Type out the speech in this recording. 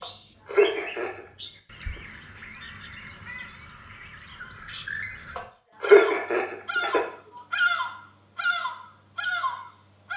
(no speech)